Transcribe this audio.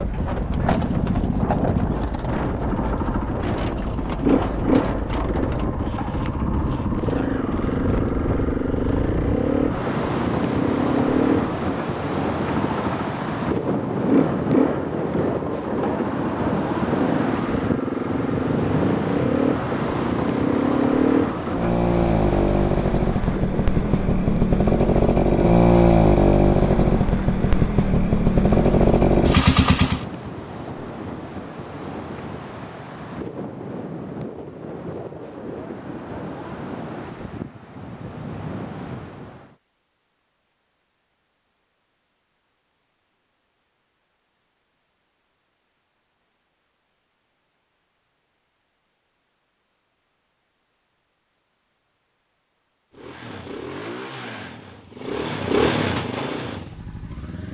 (no speech)